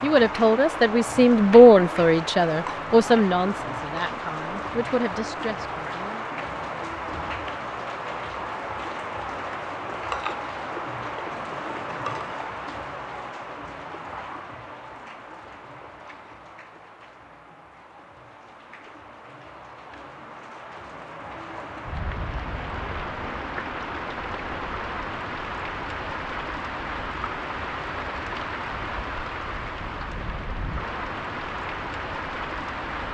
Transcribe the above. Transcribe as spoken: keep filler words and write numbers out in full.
You would have told us that we seemed born for each other, or some nonsense of that kind, which would have distressed me.